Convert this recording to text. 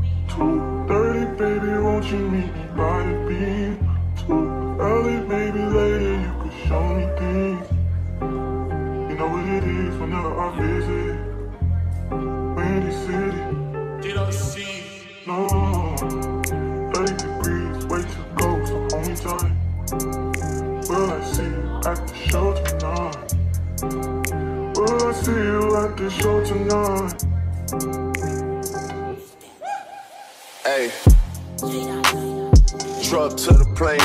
2:30, baby, won't you meet me by the beam? Too early, maybe later you could show me things. You know what it is whenever I visit Windy City. Did I see? No, 30 degrees, way to go, so hold me tight. Will I see you at the show tonight? Will I see you at the show tonight? Hey, truck to the plane.